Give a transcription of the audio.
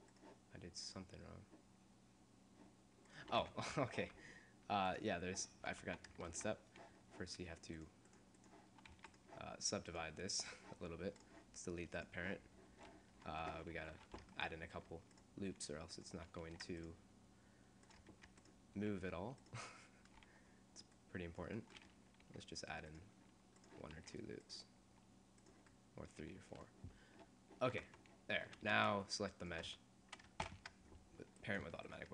I did something wrong. Oh, okay. Yeah, I forgot one step. First you have to subdivide this a little bit. Let's delete that parent. We gotta add in a couple loops or else it's not going to move at all. It's pretty important. Let's just add in 1 or 2 loops. Or 3 or 4. Okay, there. Now select the mesh. Parent with automatic